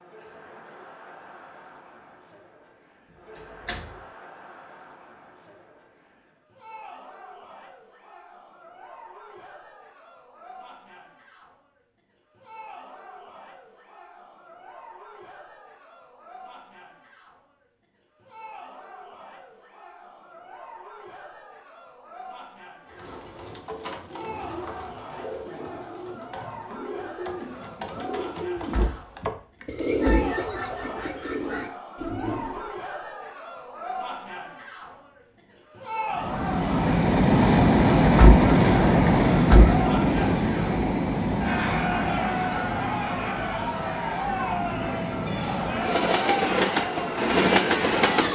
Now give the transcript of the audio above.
(no speech)